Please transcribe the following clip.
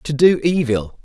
to do evil.